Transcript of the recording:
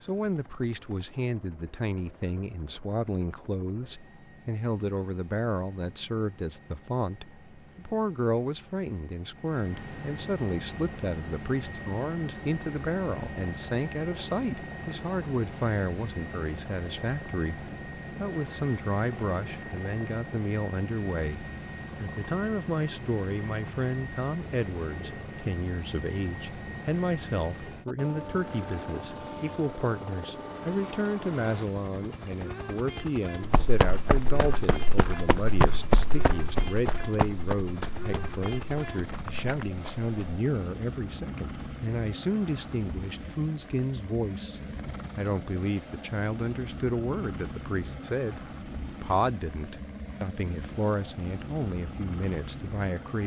So when the priest was handed the tiny thing in swaddling clothes and held it over the barrel that served as the font, the poor girl was frightened and squirmed, and suddenly slipped out of the priest's arms into the barrel and sank out of sight. His hardwood fire wasn't very satisfactory, but with some dry brush the men got the meal under way. At the time of my story, my friend Tom Edwards, 10 years of age, and myself were in the turkey business, equal partners. I returned to Massillon and at 4 p.m. set out for Dalton over the muddiest, stickiest red clay roads I ever encountered. The shouting sounded nearer every second, and I soon distinguished Coonskin's voice. I don't believe the child understood a word that the priest said. Pod didn't. Stopping at Florissant only a few minutes to buy a crate